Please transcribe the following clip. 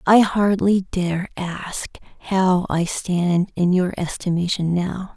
I hardly dare ask how I stand in your estimation now.